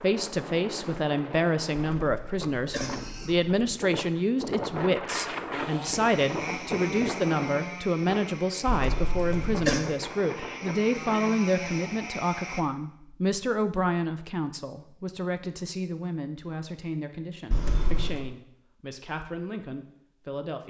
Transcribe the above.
Face to face with that embarrassing number of prisoners, the administration used its wits and decided to reduce the number to a manageable size before imprisoning this group. The day following their commitment to Occoquan, Mr. O'Brien of Council was directed to see the women to ascertain their condition. McShane, Miss Catherine Lincoln, Philadelphia.